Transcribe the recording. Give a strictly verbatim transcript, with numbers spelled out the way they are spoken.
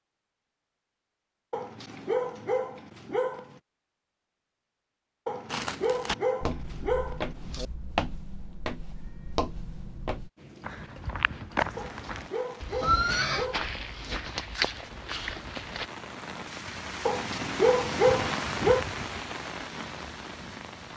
(no speech)